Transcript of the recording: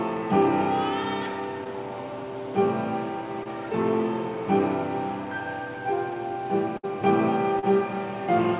(no speech)